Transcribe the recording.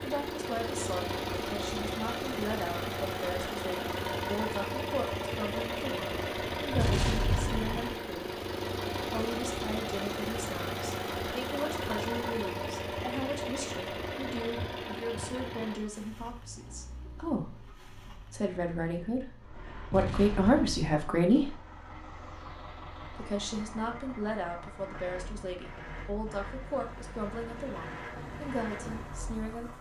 The doctor swayed the sun, and she was not being let out of the first mistake. There was nothing important to cover the room, and everything was near and cool. Polly was tired Jennifer and snaps. Think how much pleasure we lose, and how much mischief we do with your absurd blunders and hypocrisies. Oh, said Red Riding Hood. What great arms you have, Granny. Because she has not been let out before the barrister's lady. Old Dr. Quark was grumbling at the wine, and Gallatin, sneering at the